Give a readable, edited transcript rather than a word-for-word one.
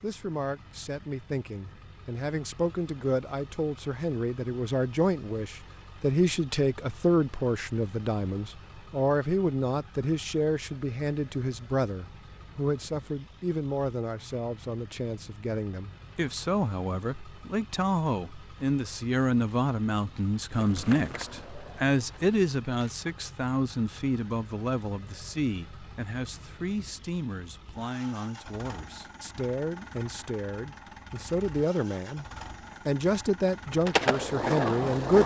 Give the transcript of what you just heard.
This remark set me thinking, and having spoken to Good, I told Sir Henry that it was our joint wish that he should take a third portion of the diamonds, or if he would not, that his share should be handed to his brother, who had suffered even more than ourselves on the chance of getting them. If so, however, Lake Tahoe in the Sierra Nevada mountains comes next, as it is about 6,000 feet above the level of the sea and has 3 steamers plying on its waters. Stared and stared, and so did the other man, and just at that juncture Sir Henry and Good